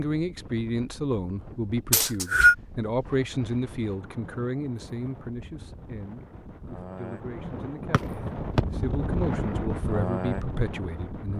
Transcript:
lingering experience alone will be pursued, and operations in the field concurring in the same pernicious end with deliberations in the cabinet. Civil commotions will forever be perpetuated in the